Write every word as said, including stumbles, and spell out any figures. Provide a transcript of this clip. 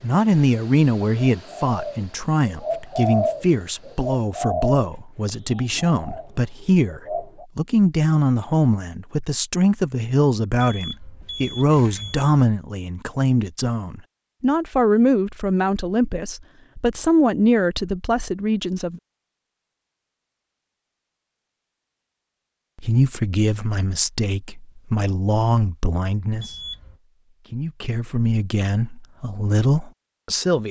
Not in the arena where he had fought and triumphed, giving fierce blow for blow, was it to be shown, but here, looking down on the homeland with the strength of the hills about him, it rose dominantly and claimed its own. Not far removed from Mount Olympus, but somewhat nearer to the blessed regions of... Can you forgive my mistake, my long blindness? Can you care for me again, a little? Sylvia.